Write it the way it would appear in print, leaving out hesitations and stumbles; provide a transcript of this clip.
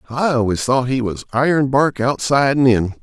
I always thought he was ironbark outside and in.